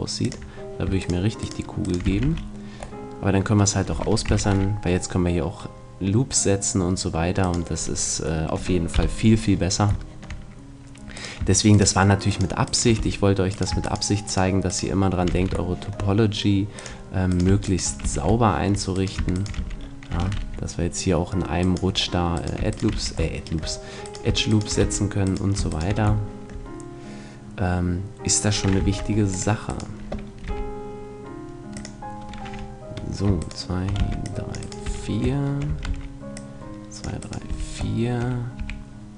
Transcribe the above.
aussieht. Da würde ich mir richtig die Kugel geben. Aber dann können wir es halt auch ausbessern, weil jetzt können wir hier auch Loops setzen und so weiter und das ist auf jeden Fall viel, viel besser. Deswegen, das war natürlich mit Absicht. Ich wollte euch das mit Absicht zeigen, dass ihr immer dran denkt, eure Topology möglichst sauber einzurichten. Ja, dass wir jetzt hier auch in einem Rutsch da Edge Loops setzen können und so weiter. Ist das schon eine wichtige Sache. So, 2, 3, 4. 2, 3, 4.